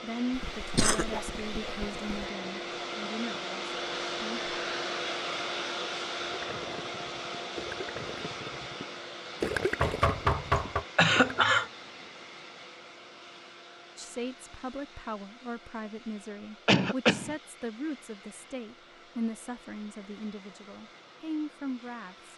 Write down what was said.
Then the twilight obscurity closed in again, and we know. States public power or private misery, which sets the roots of the state in the sufferings of the individual, came from wraths